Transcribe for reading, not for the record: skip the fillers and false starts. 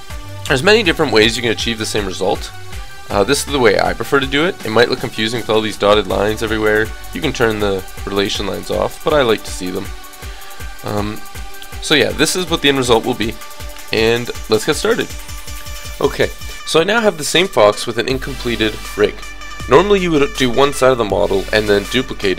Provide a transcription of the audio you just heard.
There's many different ways you can achieve the same result. This is the way I prefer to do it. It might look confusing with all these dotted lines everywhere. You can turn the relation lines off, but I like to see them. So yeah, this is what the end result will be. And let's get started. Okay, so I now have the same fox with an incompleted rig. Normally you would do one side of the model and then duplicate